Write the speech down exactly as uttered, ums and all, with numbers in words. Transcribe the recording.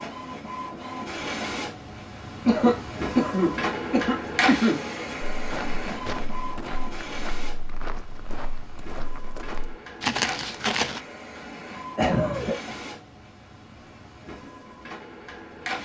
(no speech)